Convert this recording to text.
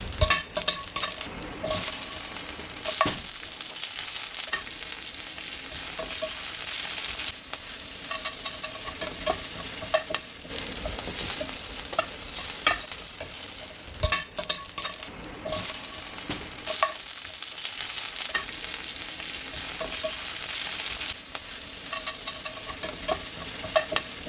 (no speech)